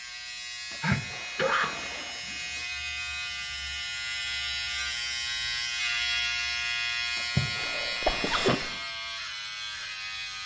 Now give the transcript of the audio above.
(no speech)